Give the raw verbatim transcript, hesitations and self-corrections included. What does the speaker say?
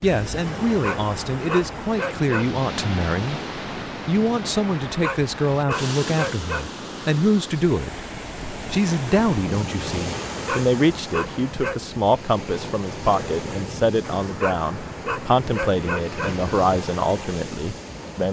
Yes, and really, Austin, it is quite clear you ought to marry. You want someone to take this girl out and look after her. And who's to do it? She's a dowdy, don't you see? When they reached it, Hugh took a small compass from his pocket and set it on the ground, contemplating it and the horizon alternately.